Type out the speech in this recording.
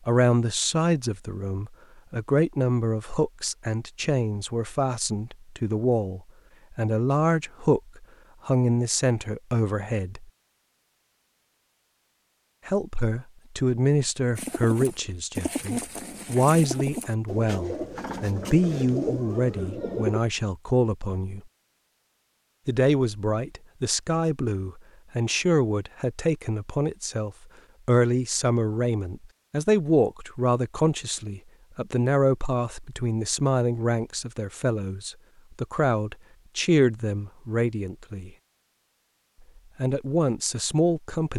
Around the sides of the room a great number of hooks and chains were fastened to the wall, and a large hook hung in the centre overhead. Help her to administer her riches, Geoffrey, wisely and well, and be you all ready when I shall call upon you." The day was bright, the sky blue, and Sherwood had taken upon itself early summer raiment. As they walked rather consciously up the narrow path between the smiling ranks of their fellows, the crowd cheered them radiantly, and at once a small company